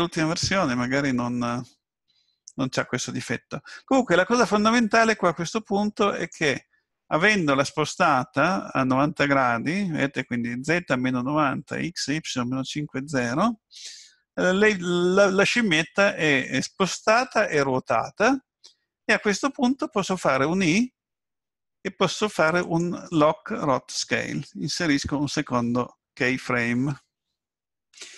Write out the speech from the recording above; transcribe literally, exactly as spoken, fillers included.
l'ultima versione magari non, non c'ha questo difetto. Comunque la cosa fondamentale qua a questo punto è che avendola spostata a novanta gradi, vedete, quindi z meno novanta, x, y meno cinque, zero, lei, la, la scimmietta è, è spostata e ruotata, e a questo punto posso fare un i e posso fare un lock rot scale. Inserisco un secondo keyframe.